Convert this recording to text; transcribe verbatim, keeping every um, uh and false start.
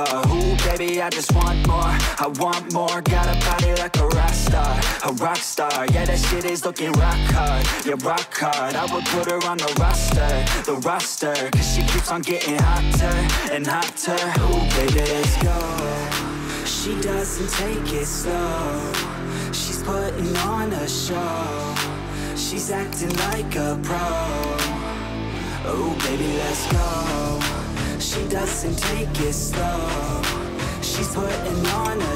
Ooh, baby, I just want more, I want more. Got a body like a rock star, a rock star. Yeah, that shit is looking rock hard, yeah, rock hard. I would put her on the roster, the roster, cause she keeps on getting hotter and hotter. Ooh, baby, let's go. She doesn't take it slow, she's putting on a show. She's acting like a pro. Ooh, baby, let's go. She doesn't take it slow, she's putting on a